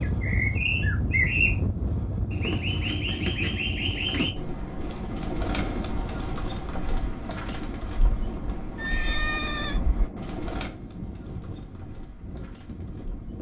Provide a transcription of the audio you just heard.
(no speech)